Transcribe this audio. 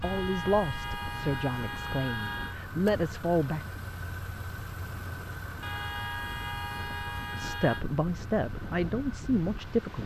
All is lost, Sir John exclaimed. Let us fall back. Step by step. I don't see much difficulty.